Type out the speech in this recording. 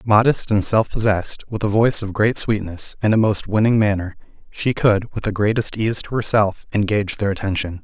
Modest and self-possessed, with a voice of great sweetness and a most winning manner, she could, with the greatest ease to herself, engage their attention.